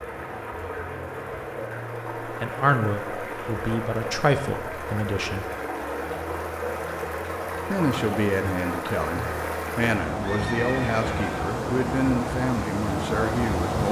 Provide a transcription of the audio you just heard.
and Arnwood will be but a trifle in addition. Then I shall be at hand to tell him. Hannah was the old housekeeper who had been in the family when Sir Hugh was born.